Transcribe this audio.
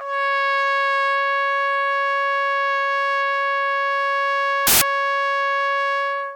(no speech)